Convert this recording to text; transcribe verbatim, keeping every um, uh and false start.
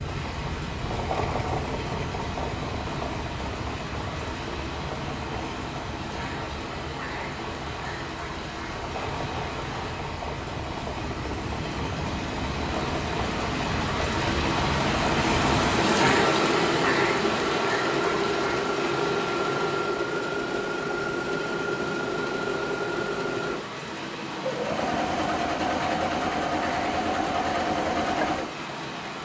(no speech)